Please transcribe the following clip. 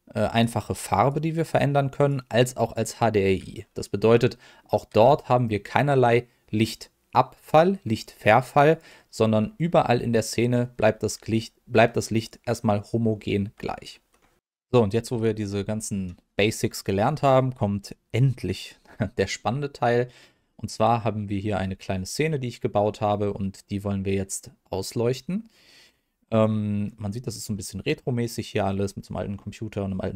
einfache Farbe, die wir verändern können, als auch als HDRI. Das bedeutet, auch dort haben wir keinerlei Lichtabfall, Lichtverfall, sondern überall in der Szene bleibt das Licht erstmal homogen gleich. So, und jetzt, wo wir diese ganzen Basics gelernt haben, kommt endlich der spannende Teil. Und zwar haben wir hier eine kleine Szene, die ich gebaut habe, und die wollen wir jetzt ausleuchten. Man sieht, das ist so ein bisschen retromäßig hier alles mit so einem alten Computer und einem alten